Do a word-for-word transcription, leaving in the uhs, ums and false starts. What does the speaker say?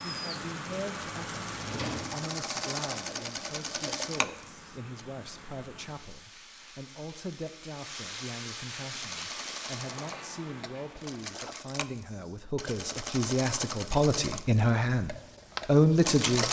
He had been held captive on an esclave when first he saw, in his wife's private chapel, an altar decked after the Anglican fashion, and had not seemed well pleased at finding her with hookahs ecclesiastical polity in her hand. Own liturgy,